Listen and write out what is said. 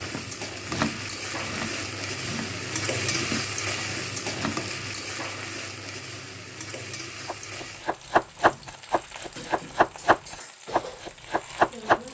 (no speech)